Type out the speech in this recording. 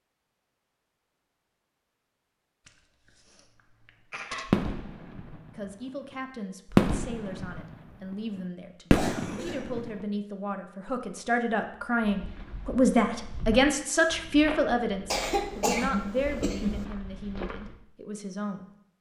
Because evil captains put sailors on it and leave them there to drown. Peter pulled her beneath the water, for Hook had started up, crying, "What was that?" Against such fearful evidence, it was not their belief in him that he needed, it was his own.